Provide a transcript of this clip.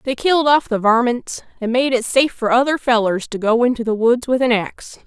They killed off the varmints and made it safe for other fellers to go into the woods with an axe.